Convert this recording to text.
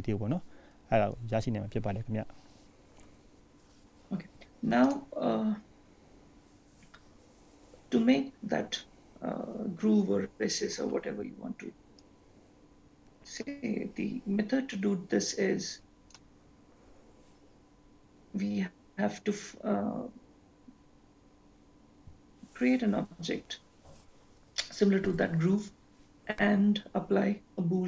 no. Okay. Now to make that groove or recess or whatever you want to say, the method to do this is we have to create an object similar to that groove and apply a bool